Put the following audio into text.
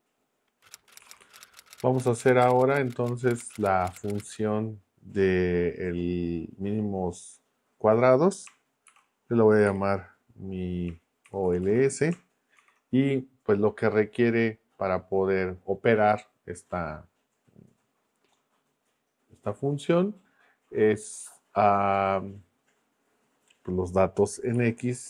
Vamos a hacer ahora entonces la función de mínimos cuadrados. Yo lo voy a llamar mi OLS. Y pues lo que requiere para poder operar esta función es pues los datos en X